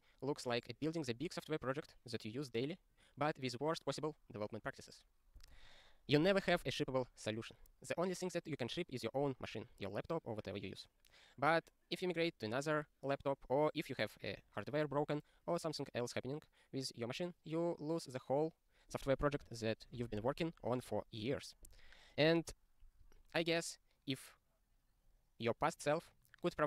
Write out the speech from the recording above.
looks like building the big software project that you use daily, but with worst possible development practices. You never have a shippable solution. The only thing that you can ship is your own machine, your laptop or whatever you use. But if you migrate to another laptop, or if you have a hardware broken or something else happening with your machine, you lose the whole software project that you've been working on for years. And I guess if your past self could